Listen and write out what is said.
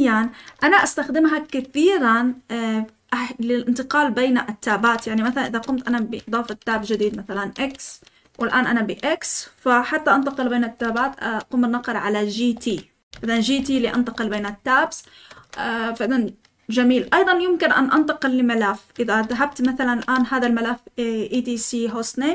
أنا أستخدمها كثيرا للانتقال بين التابات. يعني مثلا إذا قمت أنا بإضافة تاب جديد مثلا X والآن أنا بX، فحتى أنتقل بين التابات أقوم بالنقر على GT. إذا GT لأنتقل بين التابس، فإذا جميل. أيضا يمكن أن أنتقل لملف. إذا ذهبت مثلا الآن هذا الملف etc hostname